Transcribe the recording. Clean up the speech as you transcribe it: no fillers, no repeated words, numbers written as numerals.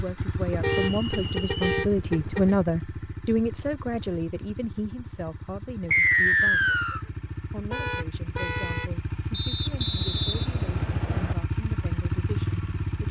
worked his way up from one post of responsibility to another, doing it so gradually that even he himself hardly noticed the advance. On one occasion, for example, he superintended all the arrangements for embarking the Bengal division, which